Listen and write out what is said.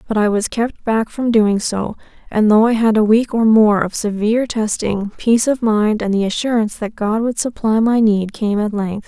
but I was kept back from doing so, and though I had a week or more of severe testing, peace of mind and the assurance that God would supply my need came at length.